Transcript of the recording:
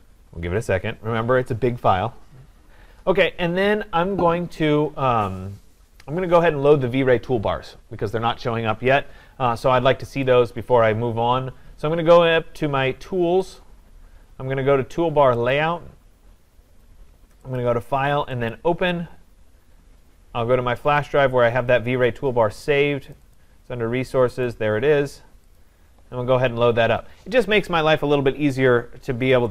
We'll give it a second. Remember, it's a big file. Okay, and then I'm going to go ahead and load the V-Ray toolbars because they're not showing up yet. So I'd like to see those before I move on. So I'm going to go up to my tools. I'm going to go to toolbar layout. I'm going to go to file and then open. I'll go to my flash drive where I have that V-Ray toolbar saved. It's under resources. There it is. And we'll go ahead and load that up. It just makes my life a little bit easier to be able